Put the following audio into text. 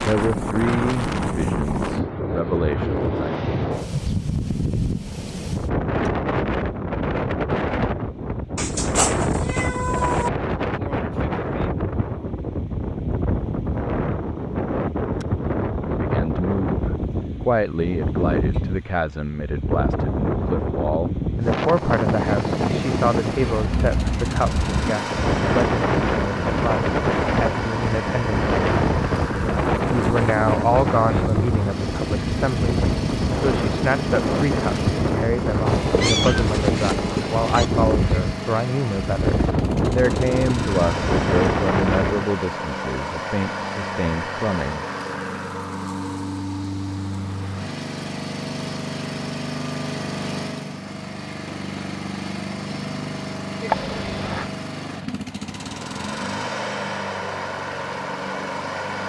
There were 3 visions of Revelations, I think. Began to move. Quietly, it glided to the chasm it had blasted in the cliff wall. In the forepart of the house, she saw the tables set with the cups and glasses, as in attendance. These were now all gone to a meeting of the public assembly, so she snatched up 3 cups and carried them off in the bosom of her dress, while I followed her, for I knew no better. There came to us, as from immeasurable distances, a faint, sustained thrumming.